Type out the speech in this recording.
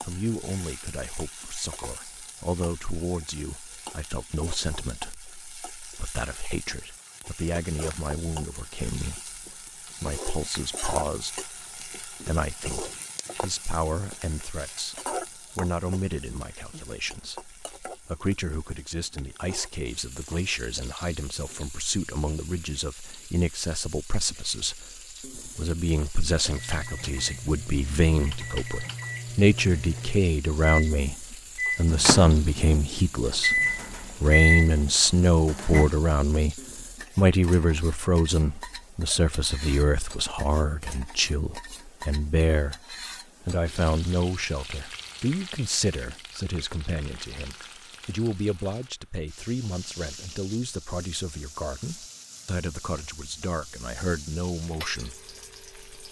From you only could I hope for succor, although towards you I felt no sentiment but that of hatred. But the agony of my wound overcame me. My pulses paused, and I fainted. His power and threats were not omitted in my calculations. A creature who could exist in the ice caves of the glaciers and hide himself from pursuit among the ridges of inaccessible precipices was a being possessing faculties it would be vain to cope with. Nature decayed around me, and the sun became heatless. Rain and snow poured around me. Mighty rivers were frozen. The surface of the earth was hard and chill and bare, and I found no shelter. "Do you consider," said his companion to him, "that you will be obliged to pay 3 months' rent and to lose the produce of your garden?" The side of the cottage was dark, and I heard no motion.